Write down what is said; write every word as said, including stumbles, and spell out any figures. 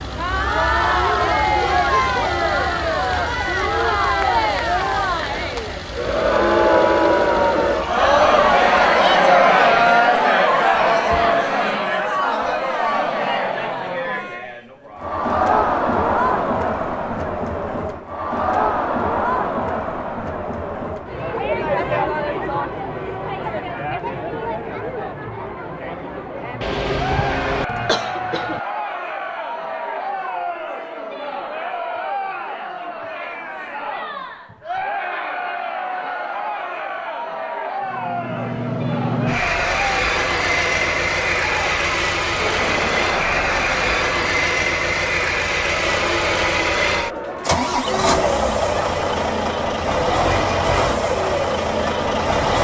(no speech)